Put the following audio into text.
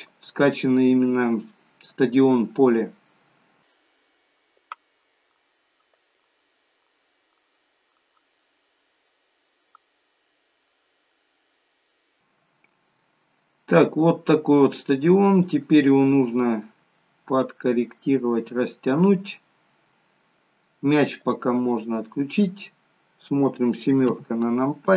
скачанный именно стадион поле. Так, вот такой вот стадион. Теперь его нужно подкорректировать, растянуть. Мяч пока можно отключить. Смотрим, 7 на нампаде.